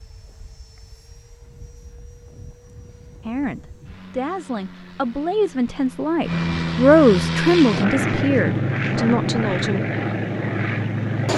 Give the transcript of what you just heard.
Errant, dazzling, a blaze of intense light, rose, trembled, and disappeared. Do not to note him.